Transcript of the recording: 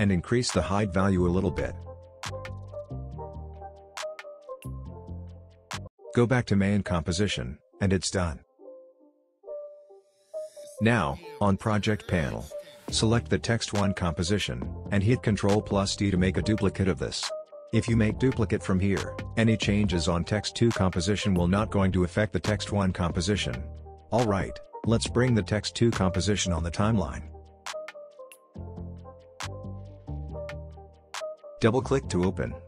and increase the height value a little bit. Go back to main composition, and it's done. Now, on project panel, select the text 1 composition, and hit Ctrl+D to make a duplicate of this. If you make duplicate from here, any changes on text 2 composition will not going to affect the text 1 composition. Alright, let's bring the text 2 composition on the timeline. Double-click to open,